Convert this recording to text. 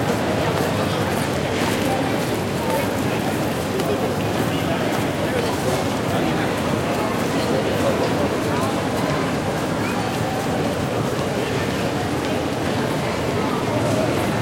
(no speech)